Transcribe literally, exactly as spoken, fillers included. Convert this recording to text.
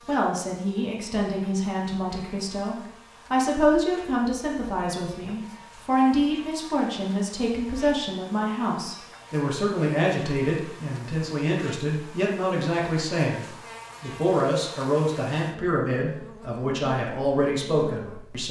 "Well," said he, extending his hand to Monte Cristo, "I suppose you have come to sympathize with me, for indeed misfortune has taken possession of my house." They were certainly agitated and intensely interested, yet not exactly sad. Before us arose the half pyramid of which I have already spoken.